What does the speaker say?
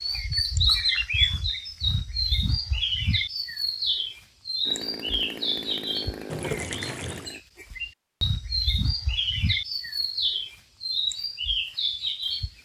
(no speech)